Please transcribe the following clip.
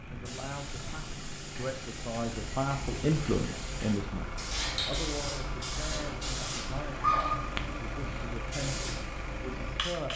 and allowed the pastor to exercise a powerful influence in this matter. Otherwise, the prayers of Hezekiah's father for just the repentance would deter